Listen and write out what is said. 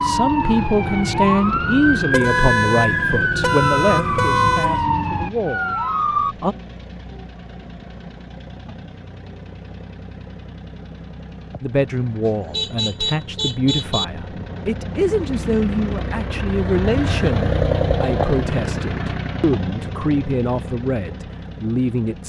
Some people can stand easily upon the right foot when the left is fastened to the wall. The bedroom wall and attach the beautifier. It isn't as though you were actually a relation, I protested. To creep in off the red, leaving it